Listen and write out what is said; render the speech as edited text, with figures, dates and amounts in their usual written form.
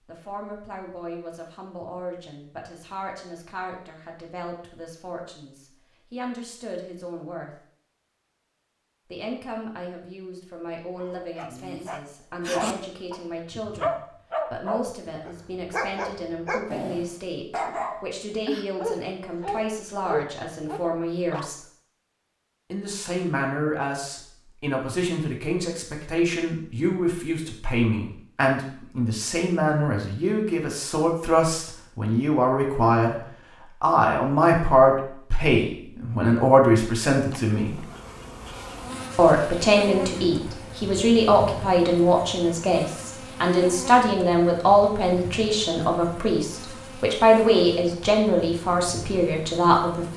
The former ploughboy was of humble origin, but his heart and his character had developed with his fortunes. He understood his own worth. The income I have used for my own living expenses and for educating my children, but most of it has been expended in improving the estate, which today yields an income twice as large as in former years. In the same manner as, in opposition to the king's expectation, you refuse to pay me, and in the same manner as you give a sword thrust when you are required, I, on my part, pay when an order is presented to me. Or, pretending to eat, he was really occupied in watching his guests, and in studying them with all the penetration of a priest, which, by the way, is generally far superior to that of a